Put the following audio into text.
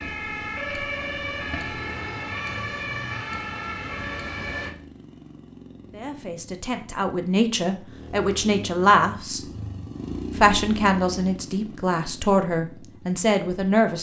Barefaced attempt to outwit nature, at which nature laughs, fashioned candles in its deep glass toward her, and said with a nervous